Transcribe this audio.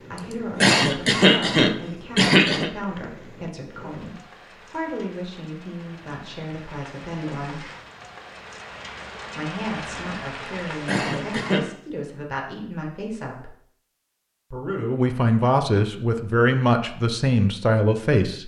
Hero and the founder, answered Coleman, heartily wishing he need not share the prize with anyone. My hands smelled like fury, and mosquitoes have about eaten my face up. Peru, we find vases with very much the same style of face.